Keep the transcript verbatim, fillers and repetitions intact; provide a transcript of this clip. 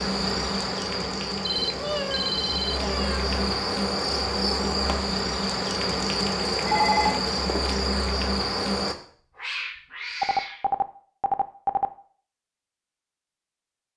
(no speech)